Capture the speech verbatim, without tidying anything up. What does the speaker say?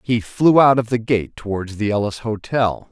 He flew out of the gate towards the Ellis Hotel.